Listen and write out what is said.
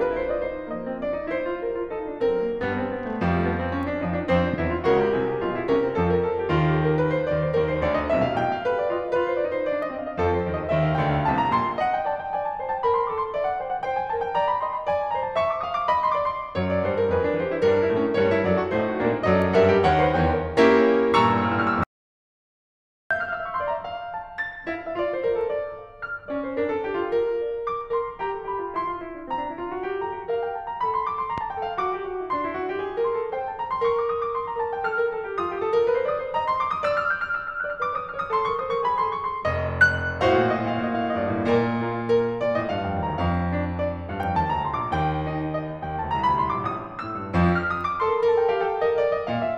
(no speech)